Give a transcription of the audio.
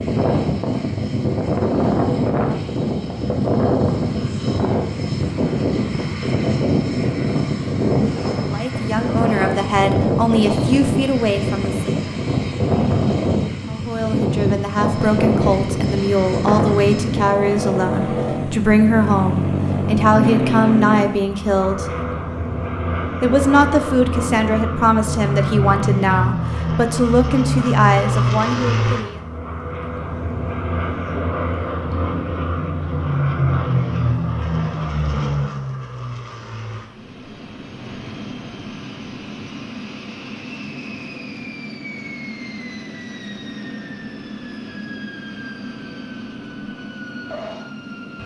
Like the young owner of the head, only a few feet away from the sea. Hoyle had driven the half-broken colt and the mule all the way to Carus alone, to bring her home, and how he had come nigh being killed. It was not the food Cassandra had promised him that he wanted now, but to look into the eyes of one who would pity.